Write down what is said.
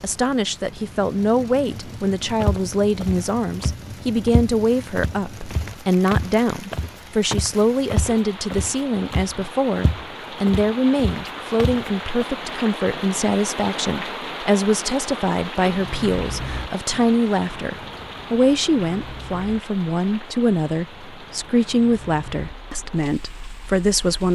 Astonished that he felt no weight when the child was laid in his arms, he began to wave her up, and not down, for she slowly ascended to the ceiling as before, and there remained, floating in perfect comfort and satisfaction, as was testified by her peals of tiny laughter. Away she went, flying from one to another, screeching with laughter. Last meant, for this was one